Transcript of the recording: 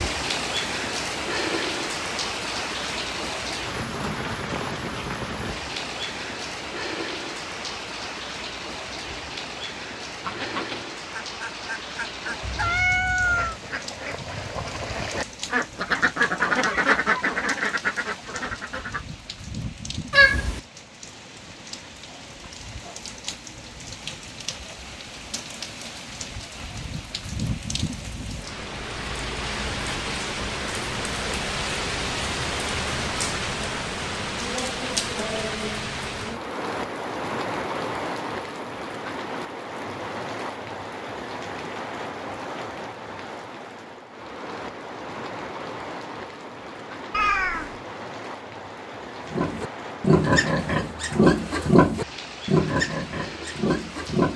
(no speech)